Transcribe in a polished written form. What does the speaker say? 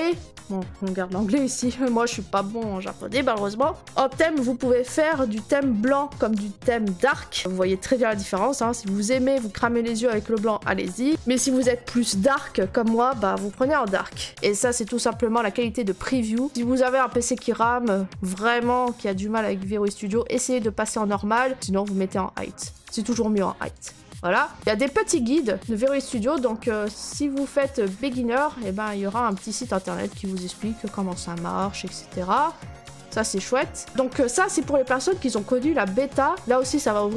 Bon, on garde l'anglais ici. Moi, je suis pas bon en japonais, malheureusement. En thème, vous pouvez faire du thème blanc comme du thème dark. Vous voyez très bien la différence. Hein. Si vous aimez vous cramer les yeux avec le blanc, allez-y. Mais si vous êtes plus dark comme moi, bah vous prenez en dark. Et ça, c'est tout simplement la qualité de preview. Si vous avez un PC qui rame vraiment, qui a du mal avec VRoid Studio, essayez de passer en normal. Sinon, vous mettez en height. C'est toujours mieux en height. Voilà, il y a des petits guides de VRoid Studio, donc si vous faites beginner, eh ben, il y aura un petit site internet qui vous explique comment ça marche, etc. Ça, c'est chouette. Donc ça, c'est pour les personnes qui ont connu la bêta. Là aussi, ça va ouvrir